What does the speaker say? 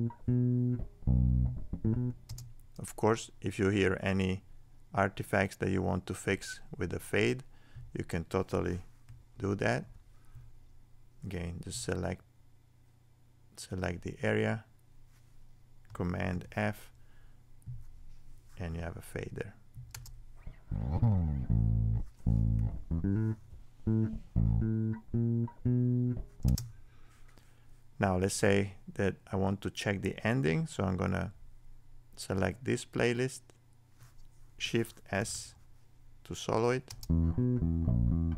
Of course, if you hear any artifacts that you want to fix with the fade, you can totally do that. Again, just select the area, Command F, and you have a fade there. Now let's say that I want to check the ending, so I'm gonna select this playlist, Shift S to solo it, and